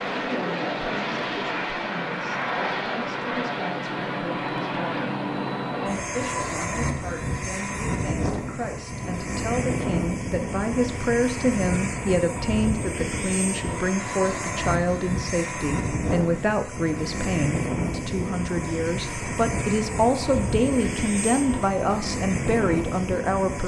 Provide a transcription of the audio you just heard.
Christ, and to tell the king that by his prayers to him he had obtained that the queen should bring forth the child in safety, and without grievous pain, to 200 years. But it is also daily condemned by us and buried under our